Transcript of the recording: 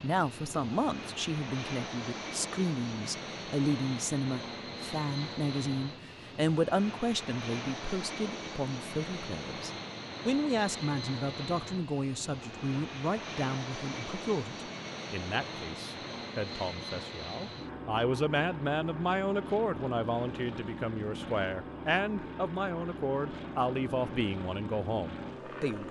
Now, for some months, she had been connected with Screenings, a leading cinema fan magazine, and would unquestionably be posted upon the photo credits. When we asked Manton about the Dr. Nagoya subject, we went right down with him and procured it. In that case, said Tom Cecial, I was a madman of my own accord when I volunteered to become your squire, and of my own accord, I'll leave off being one and go home. They